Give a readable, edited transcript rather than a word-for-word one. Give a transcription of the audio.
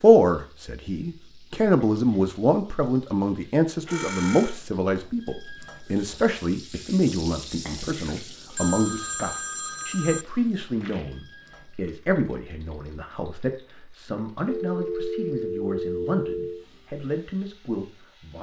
"For," said he, "cannibalism was long prevalent among the ancestors of the most civilized people, and especially, if the Major will not think impersonal, among the Scots." She had previously known, as everybody had known in the house, that some unacknowledged proceedings of yours in London had led to Miss Gwilt